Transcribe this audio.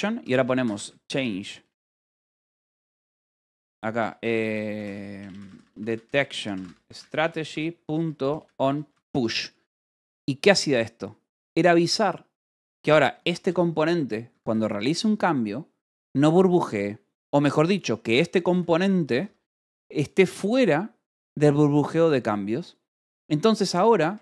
y ahora ponemos change. Acá, detection strategy.onPush. ¿Y qué hacía esto? Era avisar que ahora este componente, cuando realice un cambio, no burbujee. O mejor dicho, que este componente esté fuera del burbujeo de cambios. Entonces ahora,